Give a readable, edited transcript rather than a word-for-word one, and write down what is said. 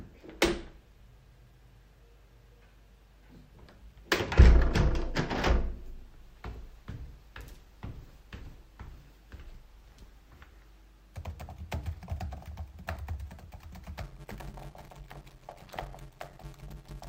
(no speech)